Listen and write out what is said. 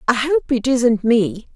I hope it isn't me.